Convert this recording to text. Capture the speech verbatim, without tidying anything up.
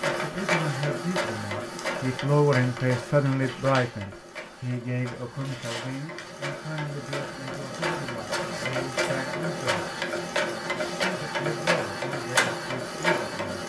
Is my hair deep or not? His lowering face suddenly brightened. He gave a comical wink and turned the dress into a photograph. He was back into it.